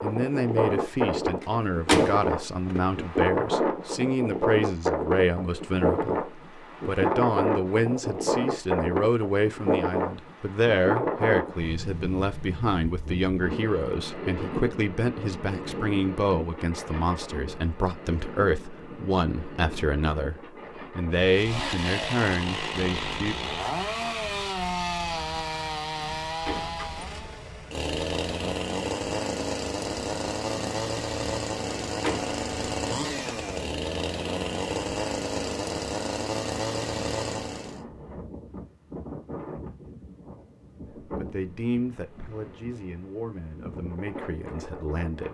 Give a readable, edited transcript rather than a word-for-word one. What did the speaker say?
And then they made a feast in honor of the goddess on the Mount of Bears, singing the praises of Rhea most venerable. But at dawn the winds had ceased and they rowed away from the island. But there Heracles had been left behind with the younger heroes, and he quickly bent his back-springing bow against the monsters and brought them to earth, one after another. And they, in their turn, But they deemed that Pelasgian warmen of the Macrians had landed.